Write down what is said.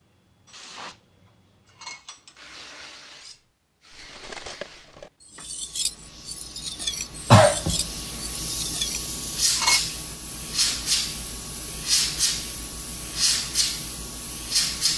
(no speech)